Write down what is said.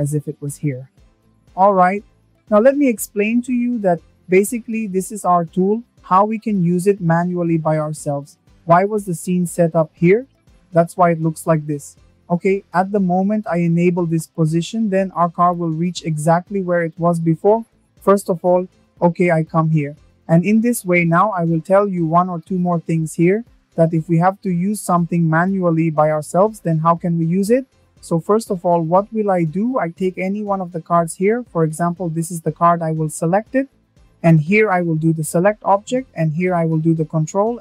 as if it was here. Alright, now let me explain to you that basically this is our tool, how we can use it manually by ourselves. Why was the scene set up here? That's why it looks like this. Okay, at the moment I enable this position, then our car will reach exactly where it was before. First of all, okay, I come here. And in this way now I will tell you 1 or 2 more things here, that if we have to use something manually by ourselves, then how can we use it? So first of all, what will I do? I take any one of the cards here. For example, this is the card, I will select it. And here I will do the select object, and here I will do the control.